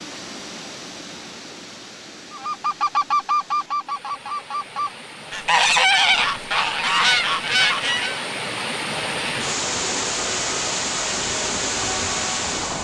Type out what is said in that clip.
(no speech)